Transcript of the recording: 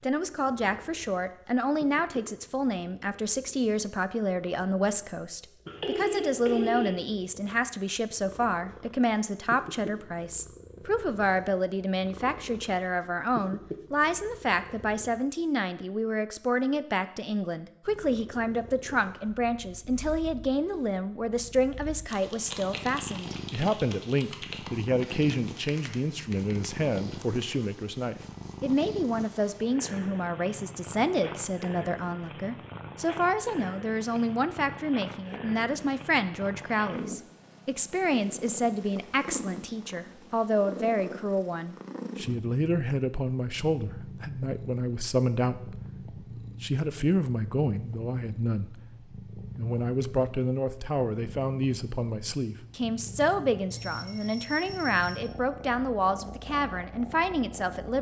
Then it was called Jack for short, and only now takes its full name after 60 years of popularity on the West Coast. Because it is little known in the East and has to be shipped so far, it commands the top cheddar price. Proof of our ability to manufacture cheddar of our own lies in the fact that by 1790 we were exporting it back to England. Quickly he climbed up the trunk and branches until he had gained the limb where the string of his kite was still fastened. It happened at length that he had occasion to change the instrument in his hand for his shoemaker's knife. "It may be one of those beings from whom our race is descended," said another onlooker. "So far as I know, there is only one factory making it, and that is my friend George Crowley's. Experience is said to be an excellent teacher, although a very cruel one." She had laid her head upon my shoulder that night when I was summoned out. She had a fear of my going, though I had none. And when I was brought to the North Tower, they found these upon my sleeve. It became so big and strong that in turning around, it broke down the walls of the cavern, and finding itself at liberty,